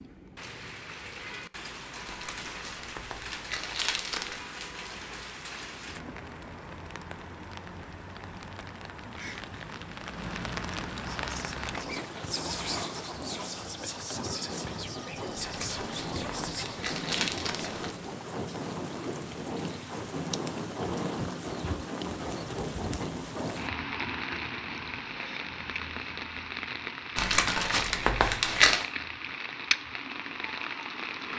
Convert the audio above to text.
(no speech)